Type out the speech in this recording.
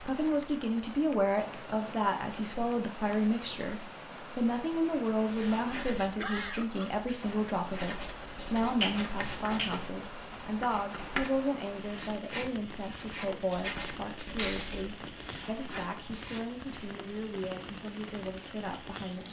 Puffin was beginning to be aware of that as he swallowed the fiery mixture, but nothing in the world would now have prevented his drinking every single drop of it. Now and then he passed farmhouses, and dogs, puzzled and angered by the alien scent of his coat boy, barked furiously. At his back he squirmed between the rear wheels until he was able to sit up behind the